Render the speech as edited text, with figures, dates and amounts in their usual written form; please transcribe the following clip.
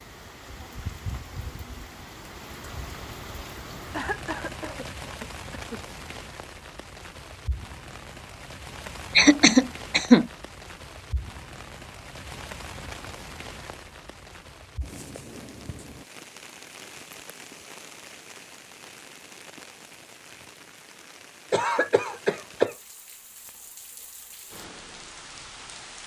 (no speech)